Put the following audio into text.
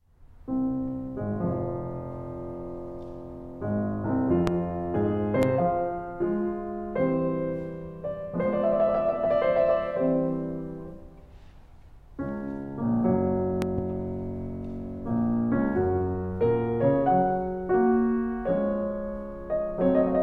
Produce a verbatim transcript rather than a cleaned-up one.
(no speech)